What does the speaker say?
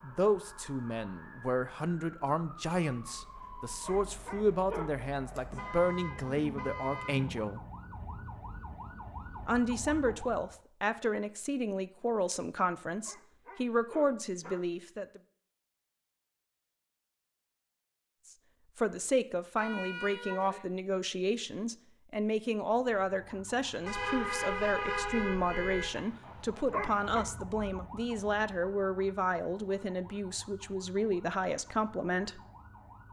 Those two men were 100-armed giants. The swords flew about in their hands like the burning glaive of the Archangel. On December 12th, after an exceedingly quarrelsome conference, he records his belief that for the sake of finally breaking off the negotiations and making all their other concessions proofs of their extreme moderation, to put upon us the blame. These latter were reviled with an abuse which was really the highest compliment.